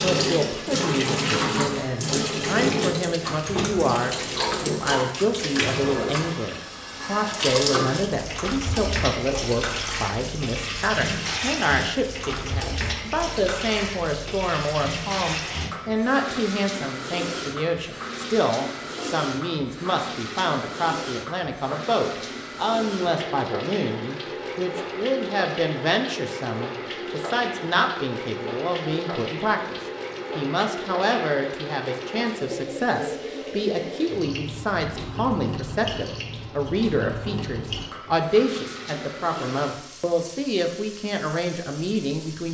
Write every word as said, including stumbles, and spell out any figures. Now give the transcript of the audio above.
Well, still pretty interested and I'm for him as much as you are if I was guilty of a little anger. Wash day was under that pretty soap bubble at work by the mist pattern. And our ship's getting heavy. About the same for a storm or a calm, and not too handsome thanks to the ocean. Still, some means must be found to cross the Atlantic on a boat, unless by balloon, which would have been venturesome, besides not being capable of being put in practice. He must, however, to have his chance of success, be acutely besides calmly perceptive, a reader of features, audacious at the proper moment. We'll see if we can't arrange a meeting between